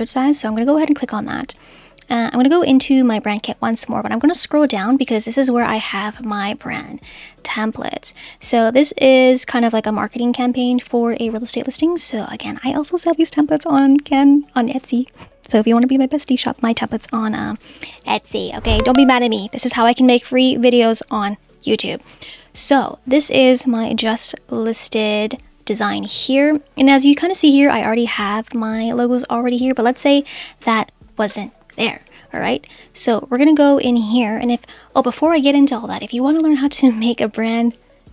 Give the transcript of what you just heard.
size. So I'm going to go ahead and click on that. I'm going to go into my brand kit once more, but I'm going to scroll down because this is where I have my brand templates. So this is kind of like a marketing campaign for a real estate listing. So again, I also sell these templates on Etsy. So if you want to be my bestie, shop my templates on Etsy. Okay, don't be mad at me. This is how I can make free videos on YouTube. So this is my just listed design here. And as you kind of see here, I already have my logos already here, but let's say that wasn't there. All right, so we're gonna go in here, and before I get into all that, if you want to learn how to make a brand